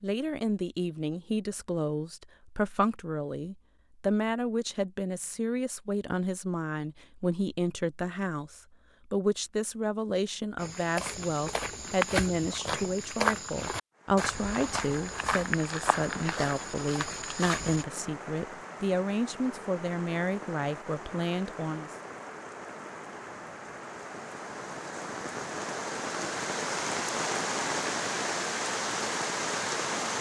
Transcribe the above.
Later in the evening he disclosed, perfunctorily, the matter which had been a serious weight on his mind when he entered the house, but which this revelation of vast wealth had diminished to a trifle. "I'll try to," said Mrs. Sutton doubtfully, not in the secret. The arrangements for their married life were planned on